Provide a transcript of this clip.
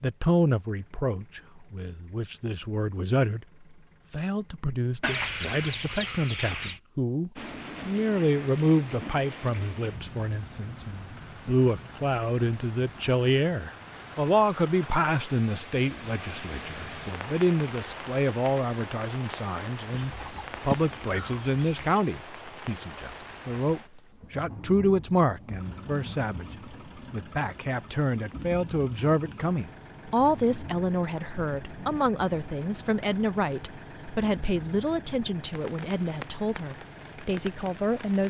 The tone of reproach with which this word was uttered failed to produce the slightest effect on the captain, who merely removed the pipe from his lips for an instant and blew a cloud into the chilly air. A law could be passed in the state legislature forbidding the display of all advertising signs in public places in this county, he suggested. The rope shot true to its mark, and the first savage, with back half turned, had failed to observe it coming. All this Elinor had heard, among other things, from Edna Wright, but had paid little attention to it when Edna had told her. Daisy Culver and Nosy